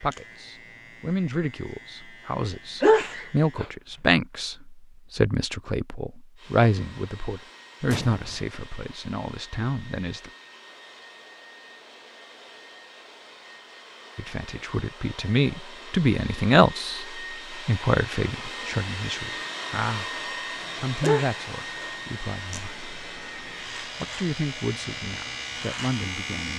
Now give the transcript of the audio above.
Pockets, women's ridicules, houses, mail coaches, banks, said Mr. Claypole, rising with the porter. There is not a safer place in all this town than is the... What advantage would it be to me to be anything else? Inquired Fagin, shrugging his shoulders. Ah, something of that sort, replied Moore. What do you think would suit me now that London began in